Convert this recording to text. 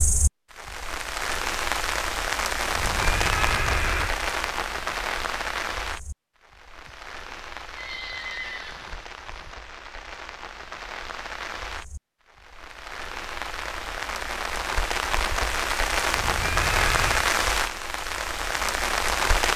(no speech)